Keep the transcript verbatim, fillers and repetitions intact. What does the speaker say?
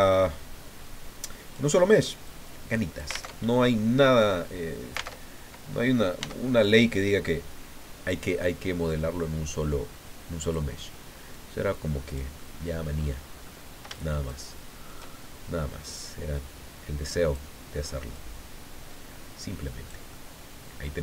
en un solo mes. Ganitas. No hay nada, eh, no hay una, una ley que diga que hay que, hay que modelarlo en un solo, en un solo mes. Eso era como que ya manía. Nada más. Nada más. Era el deseo de hacerlo. Simplemente. Ahí tenemos.